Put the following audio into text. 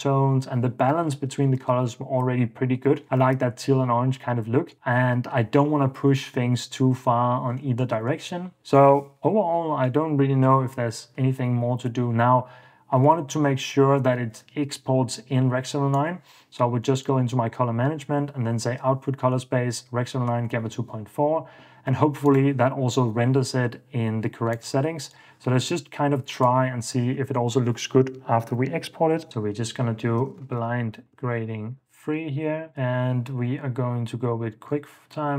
tones, and the balance between the colors were already pretty good. I like that teal and orange kind of look, and I don't want to push things too far on either direction. So overall, I don't really know if there's anything more to do. Now, I wanted to make sure that it exports in Rectangle 9. So I would just go into my color management and then say output color space, Rectangle 9 Gamma 2.4. And hopefully that also renders it in the correct settings. So let's just kind of try and see if it also looks good after we export it. So we're just gonna do blind grading 3 here. And we are going to go with QuickTime